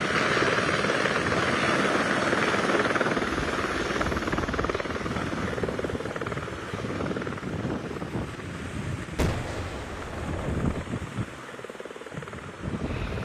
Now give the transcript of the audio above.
(no speech)